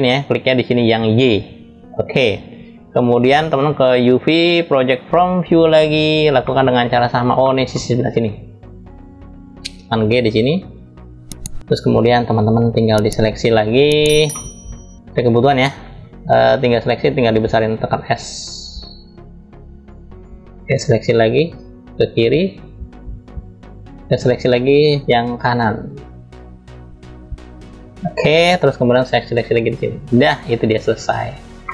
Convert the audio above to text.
ya, kliknya di sini yang Y. Oke. Kemudian teman-teman ke UV project from view lagi, lakukan dengan cara sama. Oh, ini sisi sebelah sini. Tekan G di sini. Terus kemudian teman-teman tinggal diseleksi lagi. Ada kebutuhan ya. Tinggal seleksi, tinggal dibesarin, tekan S. Oke, seleksi lagi ke kiri. Dan seleksi lagi yang kanan. Oke, terus kemudian saya seleksi lagi di sini. Udah, itu dia selesai.